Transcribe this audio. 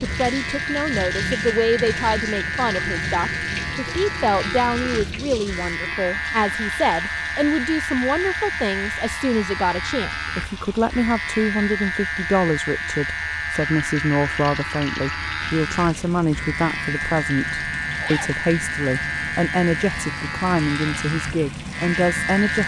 But Freddie took no notice of the way they tried to make fun of his duck, for he felt Downy was really wonderful, as he said, and would do some wonderful things as soon as it got a chance. "If you could let me have $250, Richard," said Mrs. North rather faintly. "We'll try to manage with that for the present," he said hastily, and energetically climbing into his gig, and as energetically